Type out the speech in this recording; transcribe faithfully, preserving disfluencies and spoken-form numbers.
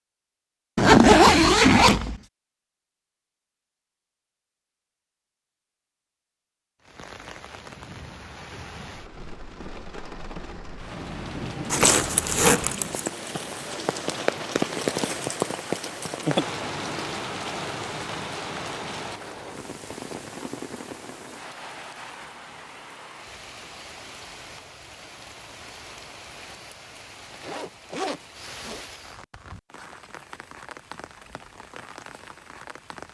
(no speech)